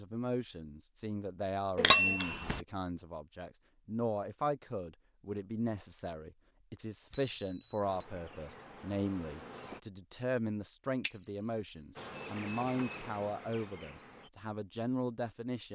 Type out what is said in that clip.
of emotions, seeing that they are of numerous kinds of objects, nor, if I could, would it be necessary. It is sufficient for our purpose, namely, to determine the strength of the emotions, and the mind's power over them, to have a general definition